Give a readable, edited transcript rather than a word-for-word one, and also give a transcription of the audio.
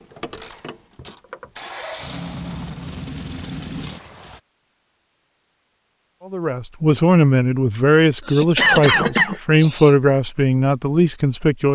All the rest was ornamented with various girlish trifles, framed photographs being not the least conspicuous.